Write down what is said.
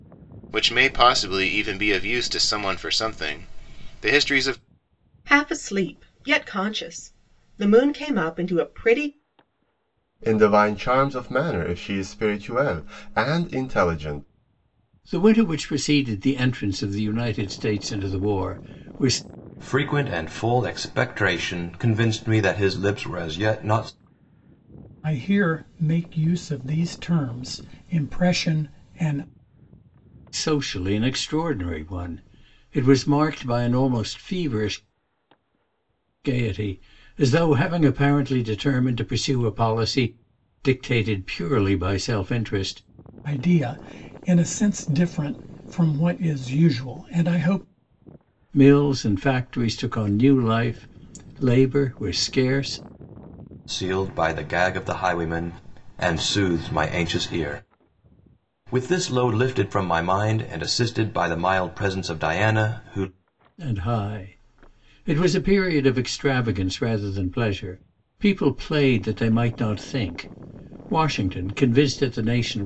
which may possibly even be of use to someone for something. The histories of... Half asleep, yet conscious, the moon came up into a pretty... in divine charms of manner if she is spirituelle and intelligent. The winter which preceded the entrance of the United States into the war was... frequent and full expectoration convinced me that his lips were as yet not... I here make use of these terms, impression and... socially an extraordinary one. It was marked by an almost feverish gaiety, as though, having apparently determined to pursue a policy dictated purely by self-interest, idea, in a sense different from what is usual, and I hope mills and factories took on new life, labor was scarce, sealed by the gag of the highwayman, and soothed my anxious ear. With this load lifted from my mind, and assisted by the mild presence of Diana, who... and high. It was a period of extravagance rather than pleasure. People played that they might not think. Washington, convinced that the nation